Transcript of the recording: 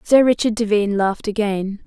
Sir Richard Devine laughed again.